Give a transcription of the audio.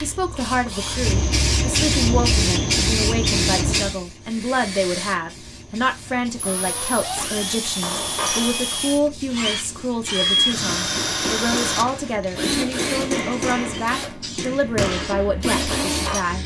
He spoke the heart of the crew, the sleeping wolf in them to be awakened by the struggle, and blood they would have, and not frantically like Celts or Egyptians, but with the cool, humorous cruelty of the Teuton. They rose all together, and turning Philemon over on his back, deliberated by what death he should die.